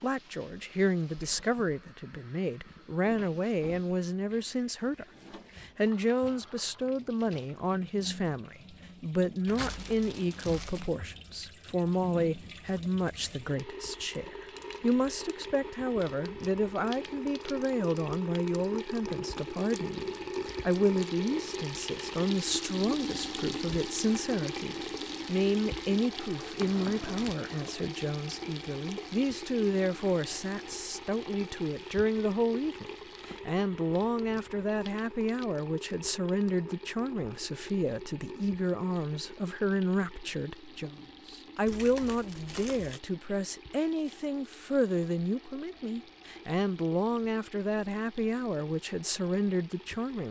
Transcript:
Black George, hearing the discovery that had been made, ran away and was never since heard of, and Jones bestowed the money on his family, but not in equal proportions, for Molly had much the greatest share. You must expect, however, that if I can be prevailed on by your repentance to pardon me, I will at least insist on the strongest proof of its sincerity." "Name any proof in my power," answered Jones eagerly. These two therefore sat stoutly to it during the whole evening, and long after that happy hour which had surrendered the charming Sophia to the eager arms of her enraptured Jones. "I will not dare to press anything further than you permit me," and long after that happy hour which had surrendered the charming